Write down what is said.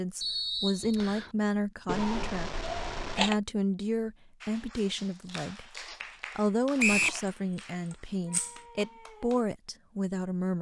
was in like manner caught in a trap and had to endure amputation of the leg. Although in much suffering and pain, it bore it without a murmur.